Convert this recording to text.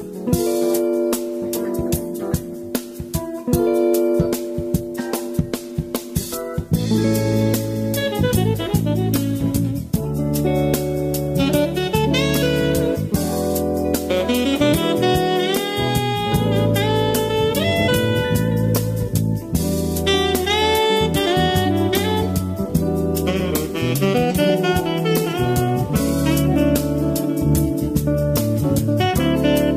(no speech)